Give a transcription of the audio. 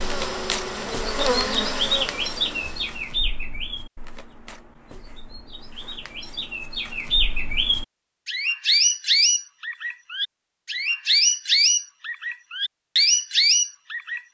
(no speech)